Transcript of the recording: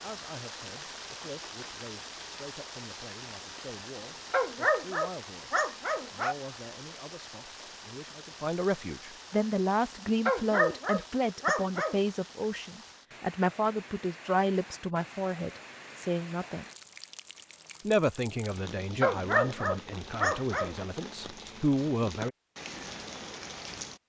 As I have said, the cliff, which rose straight up from the plain like a stone wall, was 3 miles away, nor was there any other spot in which I could find a refuge. Then the last gleam flowed and fled upon the face of ocean, and my father put his dry lips to my forehead, saying nothing. Never thinking of the danger, I ran from an encounter with these elephants, who were very